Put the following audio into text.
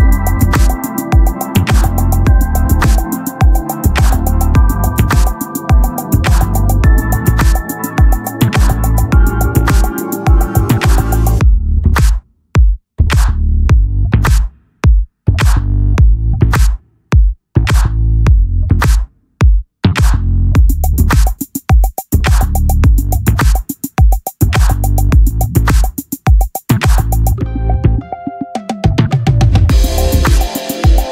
(no speech)